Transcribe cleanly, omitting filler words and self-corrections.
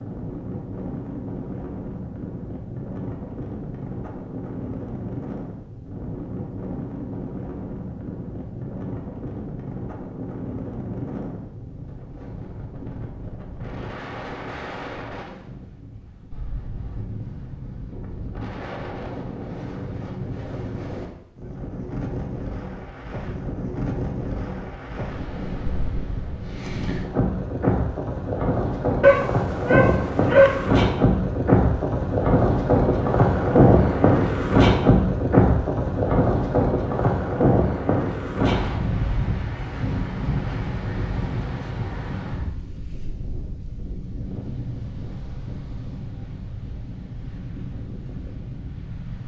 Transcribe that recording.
(no speech)